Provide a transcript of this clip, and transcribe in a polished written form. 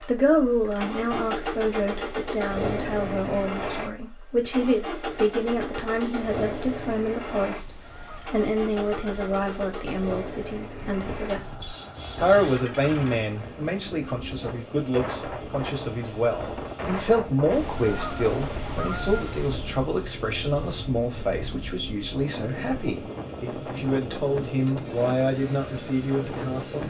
The girl ruler now asked Hojo to sit down and tell her all his story, which he did, beginning at the time he had left his home in the forest and ending with his arrival at the Emerald City and his arrest. Taro was a vain man, immensely conscious of his good looks, conscious of his wealth. But he felt more queer still when he saw that there was a troubled expression on the small face which was usually so happy. If you had told him why I did not receive you at the castle,